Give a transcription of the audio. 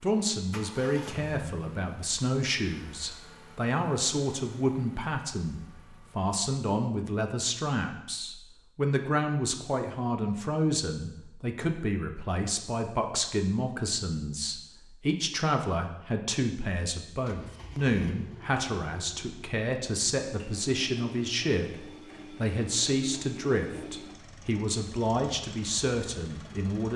Bronson was very careful about the snowshoes. They are a sort of wooden pattern, fastened on with leather straps. When the ground was quite hard and frozen, they could be replaced by buckskin moccasins. Each traveller had 2 pairs of both. Noon, Hatteras took care to set the position of his ship. They had ceased to drift. He was obliged to be certain in order